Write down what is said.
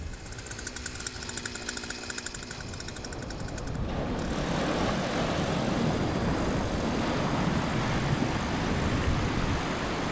(no speech)